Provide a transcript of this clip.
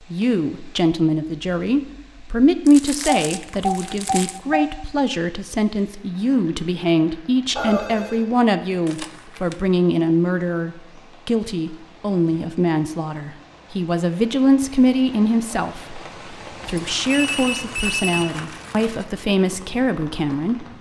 You, gentlemen of the jury, permit me to say that it would give me great pleasure to sentence you to be hanged, each and every one of you, for bringing in a murderer guilty only of manslaughter. He was a vigilance committee in himself. Through sheer force of personality, wife of the famous Caribou Cameron,